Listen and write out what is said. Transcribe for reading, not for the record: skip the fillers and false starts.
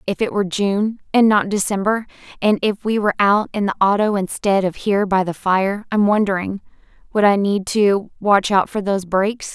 if it were June and not December, and if we were out in the auto instead of here by the fire, I'm wondering, would I need to watch out for those brakes?